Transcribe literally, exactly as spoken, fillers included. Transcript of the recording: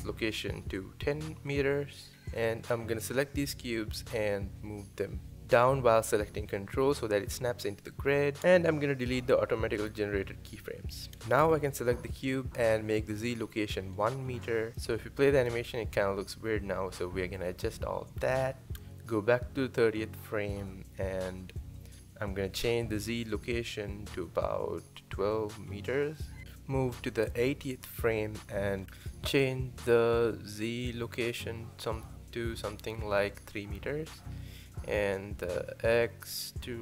location to ten meters, and I'm gonna select these cubes and move them down while selecting control so that it snaps into the grid, and I'm gonna delete the automatically generated keyframes. Now I can select the cube and make the Z location one meter. So if you play the animation, it kind of looks weird now, so we're gonna adjust all of that. Go back to the thirtieth frame, and I'm gonna change the Z location to about twelve meters. Move to the eightieth frame and change the Z location some to something like three meters, and the X to